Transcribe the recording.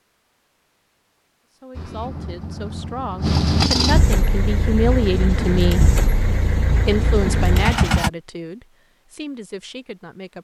So exalted, so strong, that nothing can be humiliating to me. Influenced by Madge's attitude, seemed as if she could not make up